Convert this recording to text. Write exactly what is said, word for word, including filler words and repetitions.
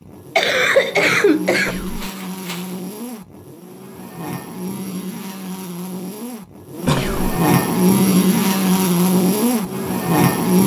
(no speech)